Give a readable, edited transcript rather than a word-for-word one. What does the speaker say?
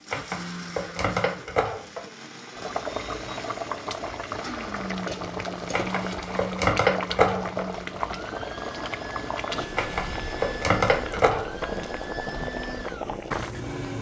(no speech)